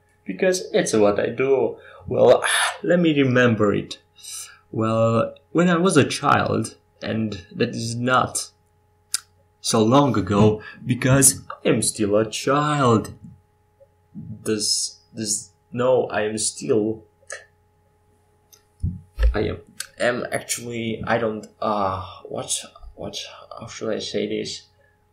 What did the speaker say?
Because it's what I do. Well, let me remember it. Well, when I was a child, and that is not so long ago, because I'm still a child. No, I am still... I am actually... I don't... how should I say this?